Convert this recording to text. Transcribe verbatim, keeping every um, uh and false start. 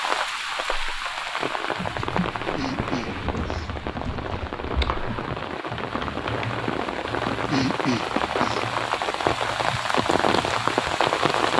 (no speech)